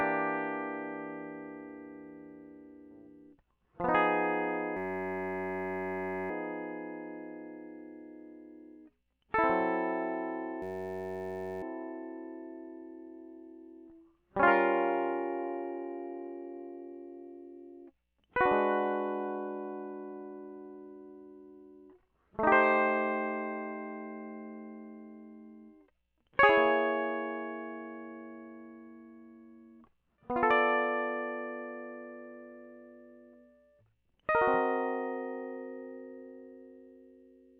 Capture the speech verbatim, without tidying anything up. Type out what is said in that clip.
(no speech)